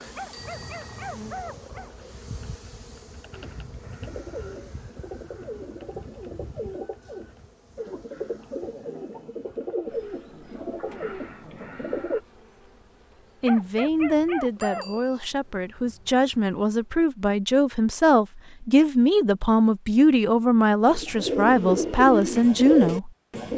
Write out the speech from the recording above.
In vain then did that royal shepherd, whose judgment was approved by Jove himself, give me the palm of beauty over my lustrous rivals Pallas and Juno.